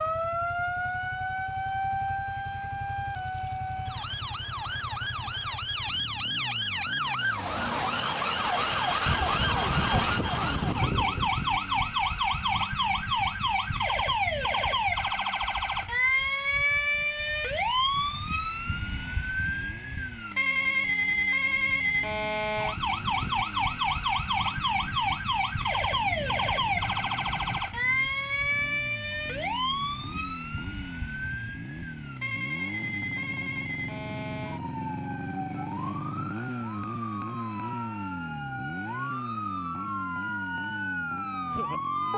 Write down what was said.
(no speech)